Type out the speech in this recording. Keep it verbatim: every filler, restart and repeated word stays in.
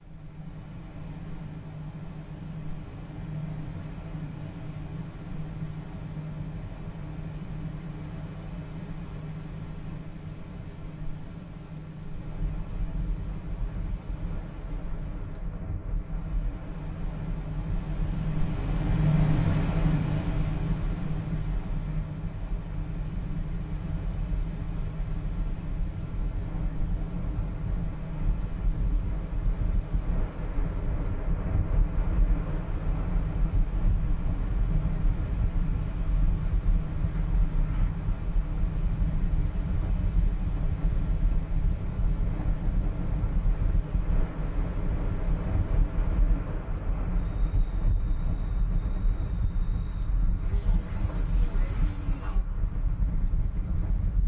(no speech)